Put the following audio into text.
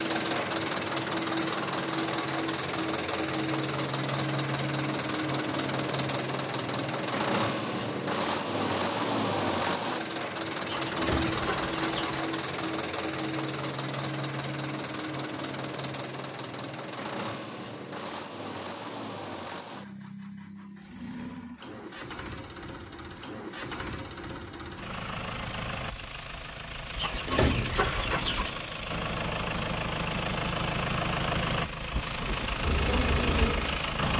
(no speech)